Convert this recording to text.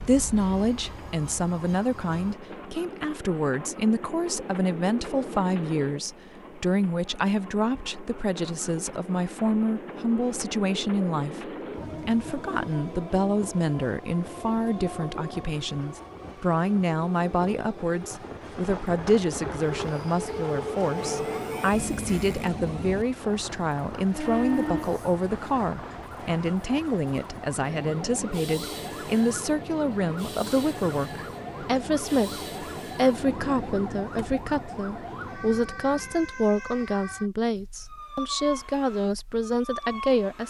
This knowledge, and some of another kind, came afterwards in the course of an eventful 5 years, during which I have dropped the prejudices of my former humble situation in life, and forgotten the bellows mender in far different occupations, drawing now my body upwards with a prodigious exertion of muscular force. I succeeded at the very first trial in throwing the buckle over the car, and entangling it, as I had anticipated, in the circular rim of the wickerwork. Every smith, every carpenter, every cutler was at constant work on guns and blades. Some shears gatherers presented a gayer